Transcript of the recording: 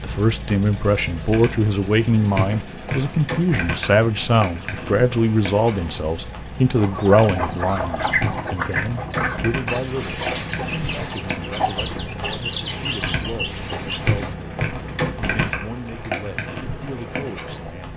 The first dim impression bore to his awakening mind was a confusion of savage sounds which gradually resolved themselves into the growling of lions, and then, little by little,